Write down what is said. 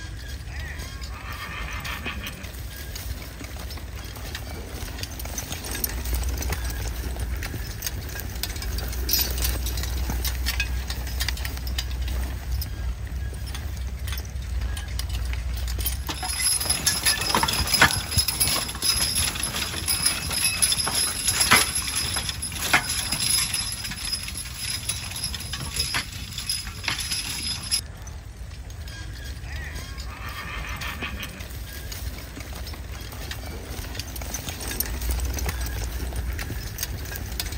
(no speech)